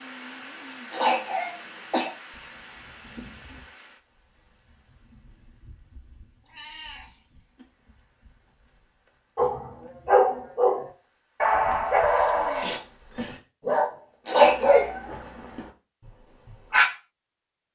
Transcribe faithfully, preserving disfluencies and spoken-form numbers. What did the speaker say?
(no speech)